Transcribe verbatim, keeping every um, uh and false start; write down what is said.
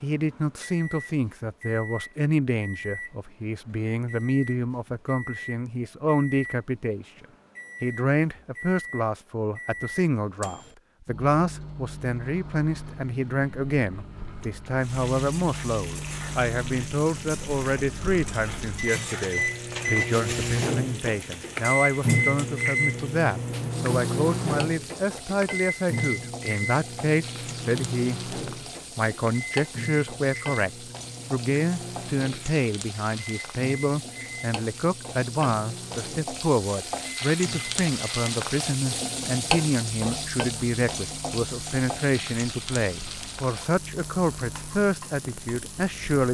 He did not seem to think that there was any danger of his being the medium of accomplishing his own decapitation. He drained a first glassful at a single draught. The glass was then replenished and he drank again, this time however more slowly. "I have been told that already three times since yesterday," rejoined the prisoner impatiently. "Now I wasn't going to submit to that, so I closed my lips as tightly as I could. In that case," said he, "my conjectures were correct." Bruguière turned pale behind his table, and Lecoq advanced a step forward, ready to spring upon the prisoner and pinion him should it be requisite. There was a penetration into play. For such a culprit's first attitude has surely